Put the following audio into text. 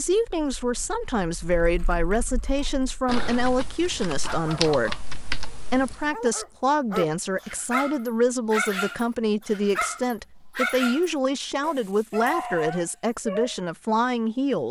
His evenings were sometimes varied by recitations from an elocutionist on board, and a practiced clog dancer excited the risibles of the company to the extent that they usually shouted with laughter at his exhibition of flying heels.